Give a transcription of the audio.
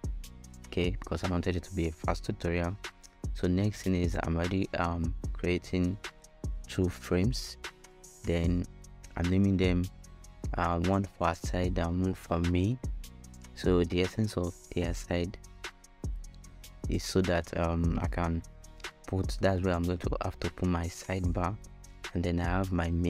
okay, because I wanted it to be a fast tutorial. So next thing is I'm already creating 2 frames, then I'm naming them one for aside and one for main. So the essence of the aside is so that I can put, that's where I'm going to have to put my sidebar, and then I have my main